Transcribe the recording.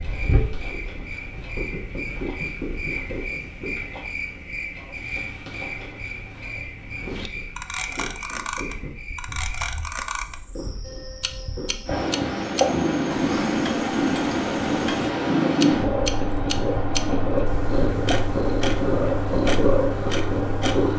(no speech)